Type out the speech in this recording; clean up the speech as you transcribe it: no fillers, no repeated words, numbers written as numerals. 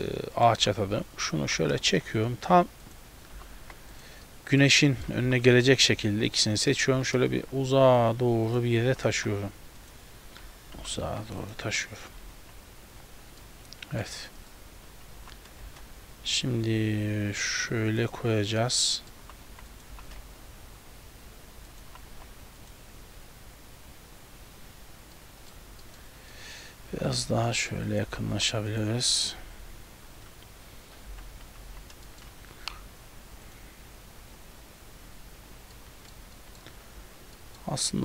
ağaç atadım. Şunu şöyle çekiyorum. Tam güneşin önüne gelecek şekilde ikisini seçiyorum. Şöyle bir uzağa doğru bir yere taşıyorum. Uzağa doğru taşıyorum. Evet. Şimdi şöyle koyacağız. Biraz daha şöyle yakınlaşabiliriz. Aslında